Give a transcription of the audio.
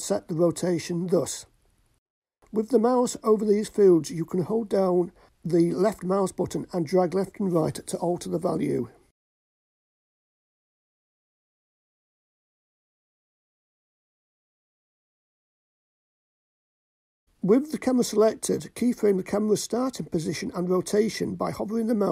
set the rotation thus. With the mouse over these fields, you can hold down the left mouse button and drag left and right to alter the value. With the camera selected, keyframe the camera's starting position and rotation by hovering the mouse